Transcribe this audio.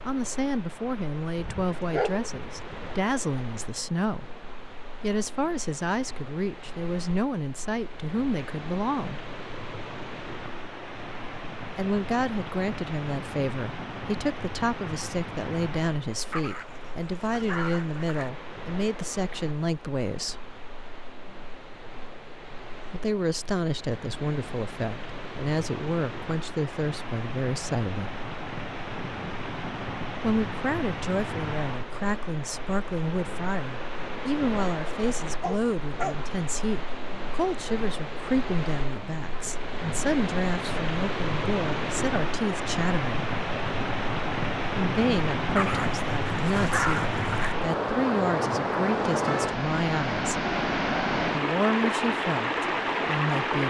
On the sand before him lay 12 white dresses, dazzling as the snow. Yet as far as his eyes could reach, there was no one in sight to whom they could belong. And when God had granted him that favor, he took the top of a stick that lay down at his feet, and divided it in the middle, and made the section lengthways. But they were astonished at this wonderful effect, and as it were, quenched their thirst by the very sight of it. When we crowded joyfully around a crackling, sparkling wood fire, even while our faces glowed with the intense heat, cold shivers were creeping down our backs, and sudden draughts from the opening door set our teeth chattering. In vain I protest that I could not see them. That 3 yards is a great distance to my eyes. The warmer she felt, it might be